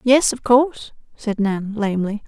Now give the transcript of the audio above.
"Yes, of course," said Nan lamely.